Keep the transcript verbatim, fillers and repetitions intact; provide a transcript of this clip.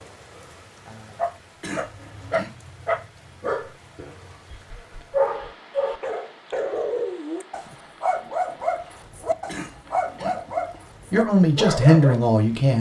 You're only just hindering all you can.